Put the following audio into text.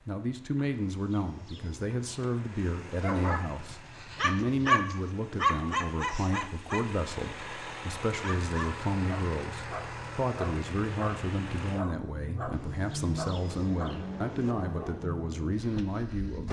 Now these two maidens were known because they had served beer at an alehouse, and many men who had looked at them over a pint or quart vessel, especially as they were comely girls, thought that it was very hard for them to go on that way, and perhaps themselves unwilling. Not deny but that there was reason in my view of the